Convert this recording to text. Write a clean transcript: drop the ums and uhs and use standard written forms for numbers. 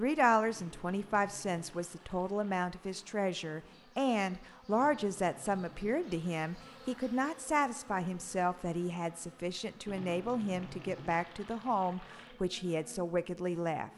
$3.25 was the total amount of his treasure, and, large as that sum appeared to him, he could not satisfy himself that he had sufficient to enable him to get back to the home which he had so wickedly left.